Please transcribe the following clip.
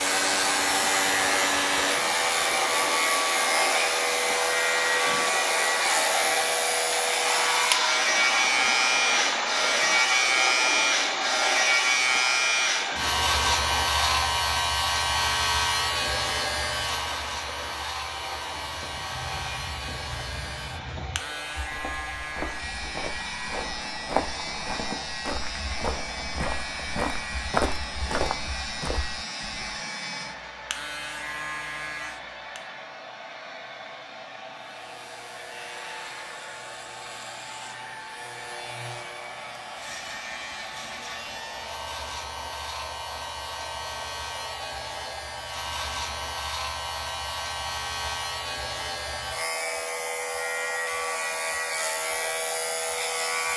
(no speech)